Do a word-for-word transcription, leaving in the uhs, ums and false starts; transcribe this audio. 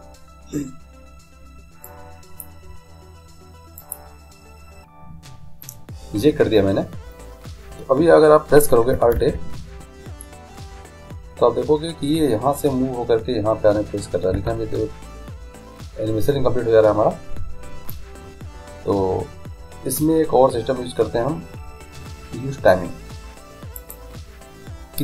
ये कर दिया मैंने। तो अभी अगर आप प्रेस करोगे अल्ट ए तो आप देखोगे कि ये यहाँ से मूव होकर के यहाँ पे आने प्रेस कर रहा है। लिखा है एनिमेशन इनकम्प्लीट हो जा रहा है हमारा। तो इसमें एक और सिस्टम यूज करते हैं हम, यूज टाइमिंग।